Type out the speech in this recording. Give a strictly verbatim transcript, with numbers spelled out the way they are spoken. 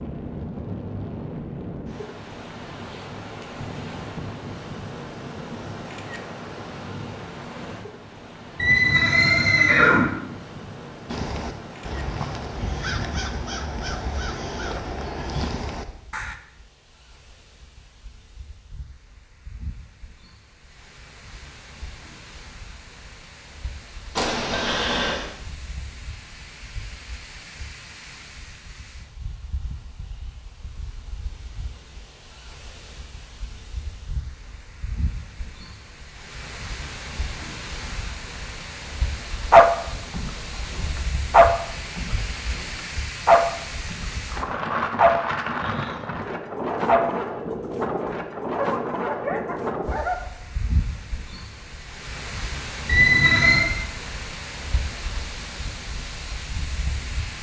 (no speech)